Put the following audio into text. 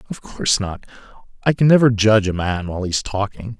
Of course not. I can never judge a man while he's talking.